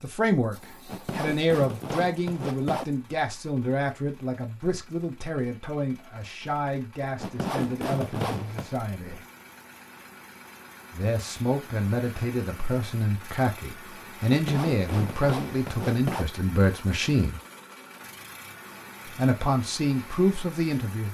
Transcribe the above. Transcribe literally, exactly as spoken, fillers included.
The framework had an air of dragging the reluctant gas cylinder after it like a brisk little terrier towing a shy, gas-distended elephant into society. There smoked and meditated a person in khaki, an engineer who presently took an interest in Bert's machine. And upon seeing proofs of the interview,